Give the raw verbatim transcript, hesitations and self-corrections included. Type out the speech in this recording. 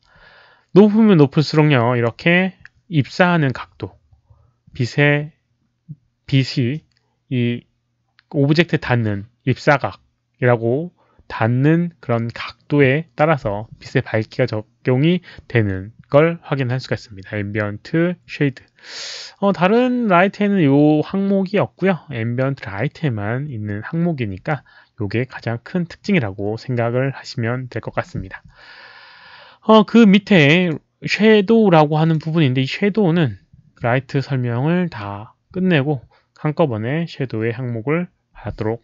높으면 높을수록요, 이렇게 입사하는 각도, 빛의, 빛이 이 오브젝트에 닿는 입사각이라고 닿는 그런 각도에 따라서 빛의 밝기가 적용이 되는 걸 확인할 수가 있습니다. 앰비언트 쉐이드. 어, 다른 라이트에는 이 항목이 없고요. 앰비언트 라이트에만 있는 항목이니까 이게 가장 큰 특징이라고 생각을 하시면 될 것 같습니다. 어, 그 밑에 섀도우라고 하는 부분인데, 이 섀도우는 라이트 설명을 다 끝내고 한꺼번에 섀도우의 항목을 하도록